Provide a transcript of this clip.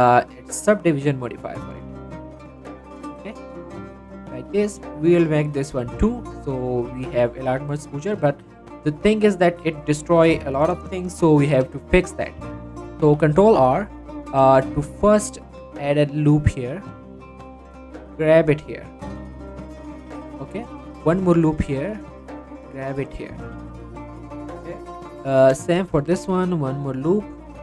subdivision modifier for it. Okay, like this. We will make this one too, so we have a lot more smoother, but the thing is that it destroy a lot of things, so we have to fix that. So Control R to first add a loop here, grab it here. Okay, one more loop here, grab it here. Okay, same for this one, one more loop,